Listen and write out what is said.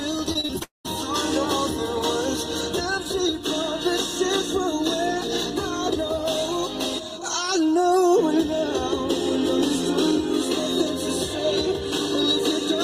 (no speech)